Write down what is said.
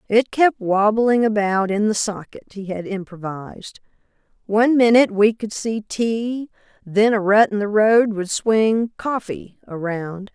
It kept wobbling about in the socket he had improvised. One minute we could see tea, then a rut in the road would swing coffee around.